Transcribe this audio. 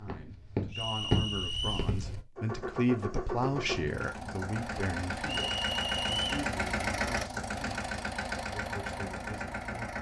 time to don armor of bronze than to cleave with the plowshare the wheat-bearing field.